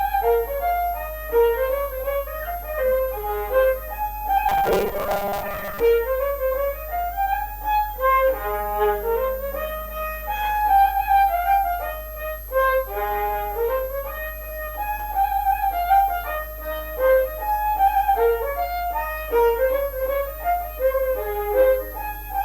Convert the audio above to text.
(no speech)